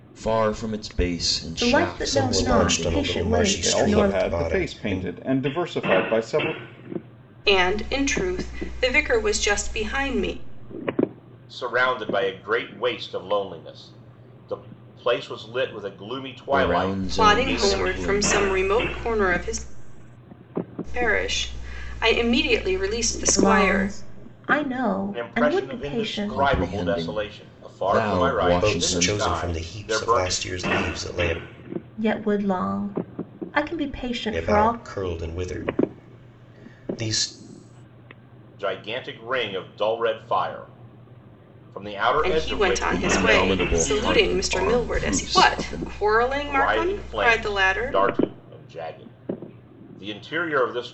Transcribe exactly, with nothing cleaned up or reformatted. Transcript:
Far from its base and shaft, some launched on a little marshy stream. It also had the face painted and diversified by several... And, in truth, the vicar was just behind me. Surrounded by a great waste of loneliness. The place was lit with a gloomy twilight. Plodding homeward from some remote corner of his parish, I immediately released the squire. I know, an impression and of indescribable desolation. Afar from my right, was chosen from the heaps of last year's leaves that lay. Yet woodlong, I can be patient for all. Curled and withered. These gigantic ring of dull red fire. From the outer and edge he of went on his way, saluting Mister Millward as he... What? Quarreling, Markham? Cried the latter. Darting and jagged. The interior of this